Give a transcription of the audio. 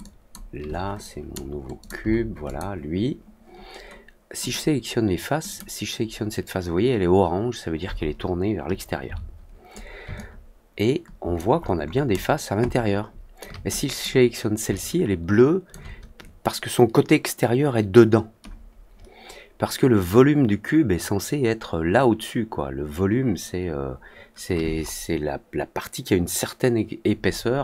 Là, c'est mon nouveau cube. Voilà, lui. Si je sélectionne les faces, si je sélectionne cette face, vous voyez, elle est orange, ça veut dire qu'elle est tournée vers l'extérieur. Et on voit qu'on a bien des faces à l'intérieur. Mais si je sélectionne celle-ci, elle est bleue parce que son côté extérieur est dedans. Parce que le volume du cube est censé être là au-dessus, quoi. Le volume, c'est la partie qui a une certaine épaisseur